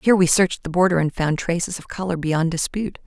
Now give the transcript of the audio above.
Here we searched the border and found traces of color beyond dispute.